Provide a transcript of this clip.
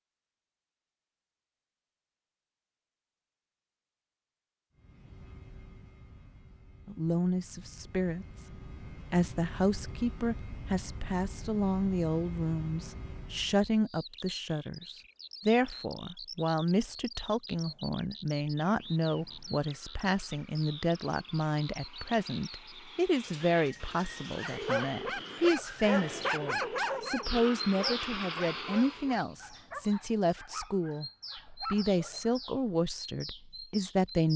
Lowness of spirits, as the housekeeper has passed along the old rooms, shutting up the shutters. Therefore, while Mr. Tulkinghorn may not know what is passing in the Dedlock mind at present, it is very possible that he may. He is famous for it, supposed never to have read anything else since he left school, be they silk or worsted, is that they